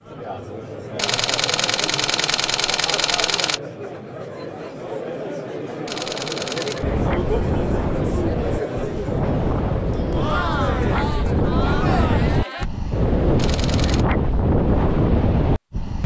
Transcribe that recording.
(no speech)